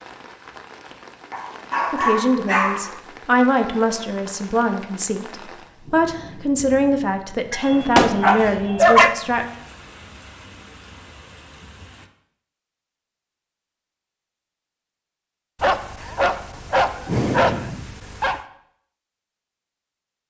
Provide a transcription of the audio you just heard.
Occasion demands. I might muster a sublime conceit, but considering the fact that 10,000 Americans visit